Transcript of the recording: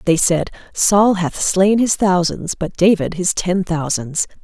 They said, Saul hath slain his thousands, but David his 10,000s.